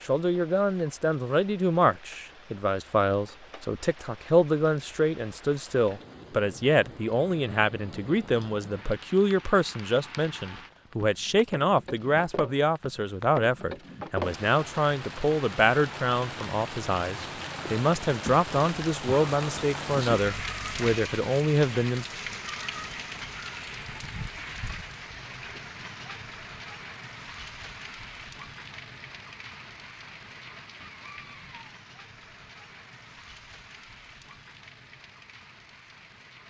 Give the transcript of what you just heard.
"Shoulder your gun and stand ready to march," advised Files. So Tik-Tok held the gun straight and stood still. But as yet the only inhabitant to greet them was the peculiar person just mentioned, who had shaken off the grasp of the officers without effort, and was now trying to pull the battered crown from off his eyes. They must have dropped onto this world by mistake for another, where there could only have been them.